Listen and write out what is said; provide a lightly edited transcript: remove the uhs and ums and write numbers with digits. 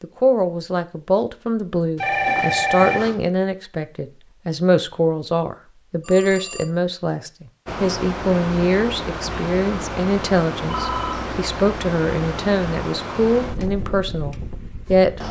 The coral was like a bolt from the blue, as startling and unexpected as most corals are, the bitterest and most lasting. His equal in years, experience, and intelligence, he spoke to her in a tone that was cool and impersonal, yet